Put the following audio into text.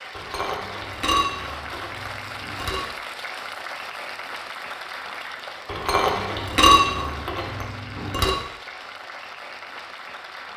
(no speech)